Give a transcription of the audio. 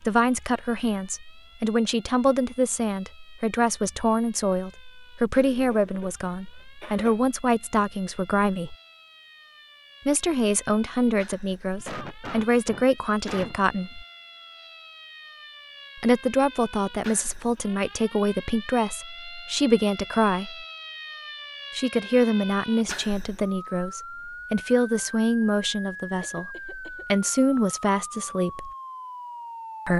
The vines cut her hands, and when she tumbled into the sand, her dress was torn and soiled, her pretty hair ribbon was gone, and her once white stockings were grimy. Mr. Hayes owned hundreds of Negroes, and raised a great quantity of cotton. And at the dreadful thought that Mrs. Fulton might take away the pink dress, she began to cry. She could hear the monotonous chant of the Negroes, and feel the swaying motion of the vessel, and soon was fast asleep.